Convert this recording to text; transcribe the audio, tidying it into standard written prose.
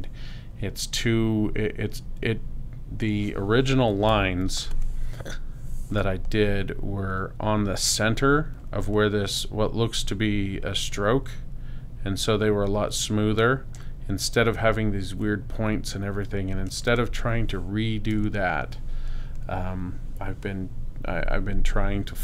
It's the original lines that I did were on the center of where what looks to be a stroke, and so they were a lot smoother instead of having these weird points and everything. And instead of trying to redo that, I've been trying to